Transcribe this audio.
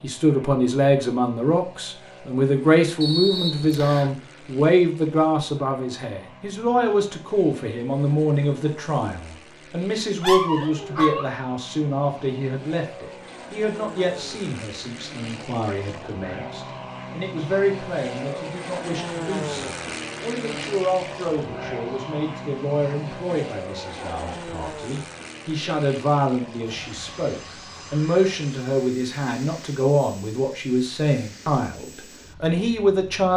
He stood upon his legs among the rocks, and with a graceful movement of his arm, waved the glass above his head. His lawyer was to call for him on the morning of the trial, and Mrs. Woodward was to be at the house soon after he had left it. He had not yet seen her since the inquiry had commenced, and it was very plain that he did not wish to do so. When Sir Ralph Overture was made to the lawyer employed by Mrs. Lowell's party, he shuddered violently as she spoke, and motioned to her with his hand not to go on with what she was saying. Child, and he with a child